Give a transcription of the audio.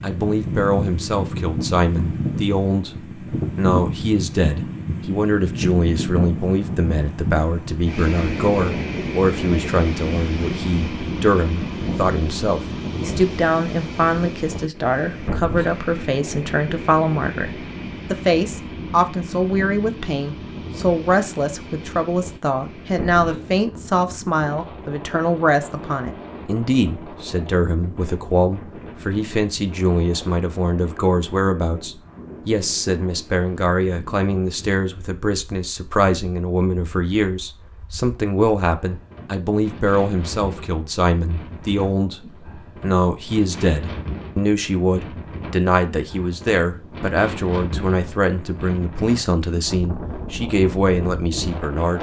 I believe Beryl himself killed Simon. No, he is dead. He wondered if Julius really believed the man at the Bower to be Bernard Gore, or if he was trying to learn what he, Durham, thought himself. He stooped down and fondly kissed his daughter, covered up her face, and turned to follow Margaret. The face, often so weary with pain, so restless with troublous thought, had now the faint, soft smile of eternal rest upon it. Indeed, said Durham with a qualm, for he fancied Julius might have learned of Gore's whereabouts. Yes, said Miss Berengaria, climbing the stairs with a briskness surprising in a woman of her years. Something will happen. I believe Beryl himself killed Simon. No, he is dead. Knew she would. Denied that he was there, but afterwards, when I threatened to bring the police onto the scene, she gave way and let me see Bernard.